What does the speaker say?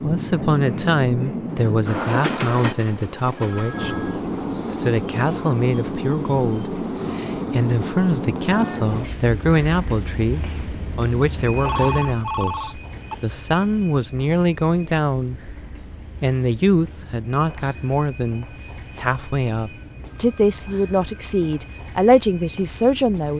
Once upon a time, there was a vast mountain at the top of which stood a castle made of pure gold, and in front of the castle there grew an apple tree on which there were golden apples. The sun was nearly going down, and the youth had not got more than halfway up. To this he would not accede, alleging that his sojourn there